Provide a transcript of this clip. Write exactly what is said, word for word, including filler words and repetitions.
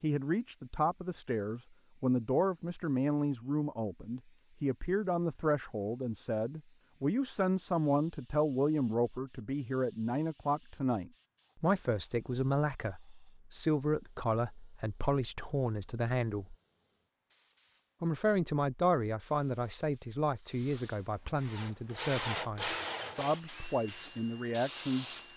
He had reached the top of the stairs when the door of Mister Manley's room opened. He appeared on the threshold and said, "Will you send someone to tell William Roper to be here at nine o'clock tonight?" My first stick was a Malacca, silver at the collar and polished horn as to the handle. On referring to my diary, I find that I saved his life two years ago by plunging into the Serpentine. Sobbed twice in the reaction